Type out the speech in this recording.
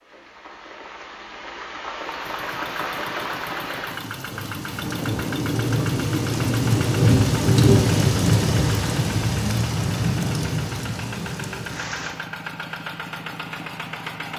(no speech)